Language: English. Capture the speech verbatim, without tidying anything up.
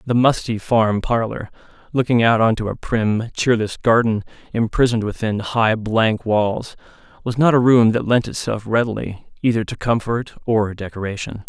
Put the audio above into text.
The musty farm parlor, looking out onto a prim, cheerless garden imprisoned within high blank walls, was not a room that lent itself readily either to comfort or decoration.